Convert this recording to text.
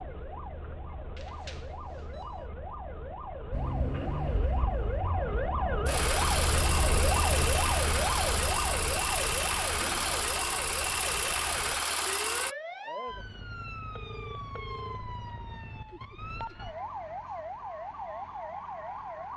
(no speech)